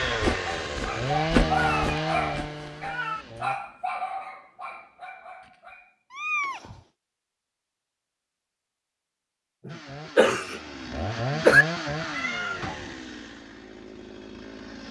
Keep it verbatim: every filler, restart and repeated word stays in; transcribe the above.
(no speech)